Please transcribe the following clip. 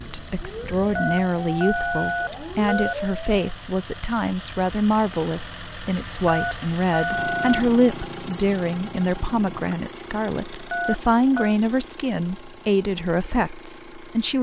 extraordinarily youthful, and if her face was at times rather marvelous in its white and red, and her lips daring in their pomegranate scarlet, the fine grain of her skin aided her effects, and she